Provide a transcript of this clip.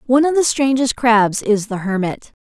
One of the strangest crabs is the hermit.